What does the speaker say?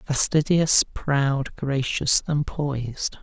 fastidious, proud, gracious, and poised.